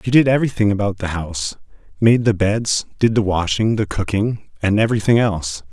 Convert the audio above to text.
You did everything about the house. Made the beds, did the washing, the cooking, and everything else.